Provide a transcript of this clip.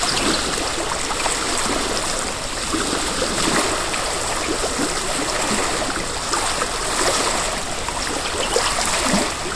(no speech)